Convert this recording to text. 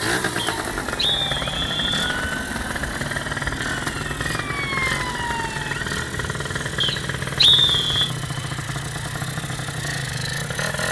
(no speech)